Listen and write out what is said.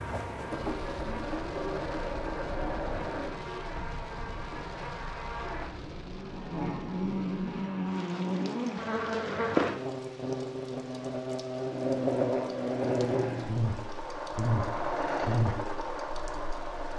(no speech)